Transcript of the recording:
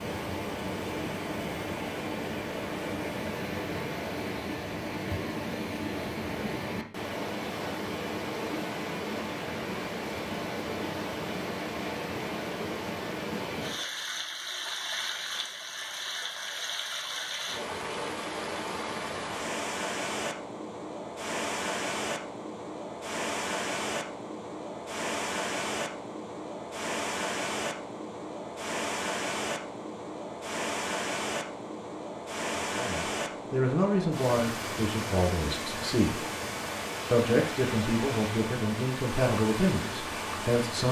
There is no reason why we should always succeed. Subjects, different people hold different and incompatible opinions. Hence, some